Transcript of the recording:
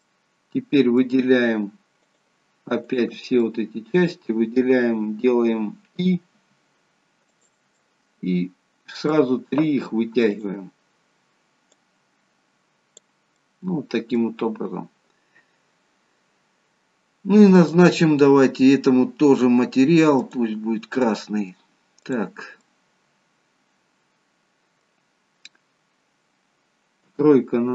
Теперь выделяем опять все вот эти части, выделяем, делаем и сразу 3 их вытягиваем. Ну, вот таким вот образом. Ну и назначим давайте этому тоже материал, пусть будет красный. Так. Тройка.